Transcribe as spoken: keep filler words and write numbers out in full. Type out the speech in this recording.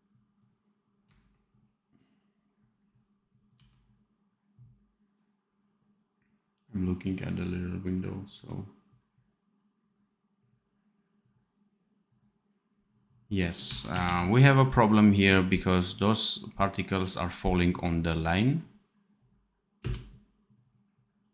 I'm looking at the little window, so yes, uh, we have a problem here because those particles are falling on the line.